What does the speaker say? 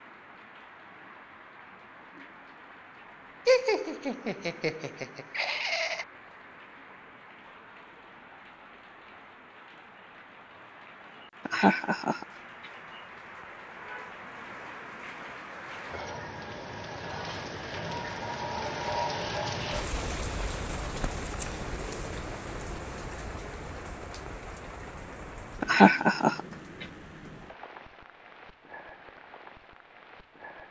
(no speech)